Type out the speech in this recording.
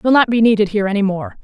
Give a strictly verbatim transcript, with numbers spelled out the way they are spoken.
will not be needed here anymore.